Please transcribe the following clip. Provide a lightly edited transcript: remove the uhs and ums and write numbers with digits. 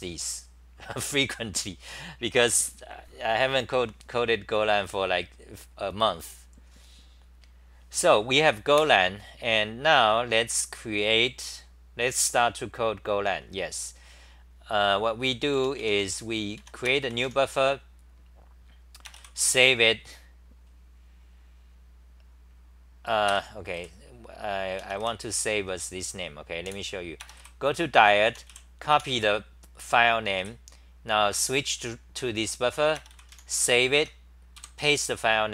these frequently because I haven't coded Golang for like a month. So we have Golang, and now let's start to code Golang. Yes, what we do is we create a new buffer, save it. Okay, I want to save as this name. Okay, let me show you. Go to diet, copy the file name. Now switch to this buffer, save it, paste the file name.